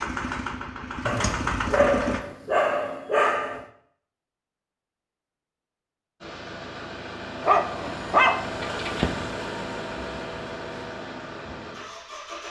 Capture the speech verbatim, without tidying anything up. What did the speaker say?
(no speech)